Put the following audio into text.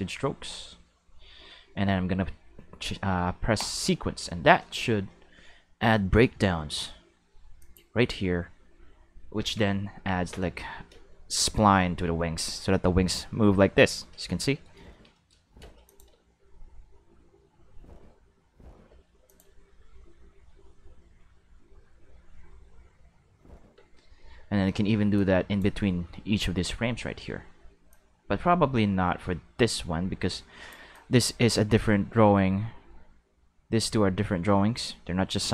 strokes, and then I'm gonna press sequence, and that should add breakdowns right here, which then adds like spline to the wings so that the wings move like this, as you can see. And then I can even do that in between each of these frames right here. But probably not for this one, because this is a different drawing. These two are different drawings. They're not just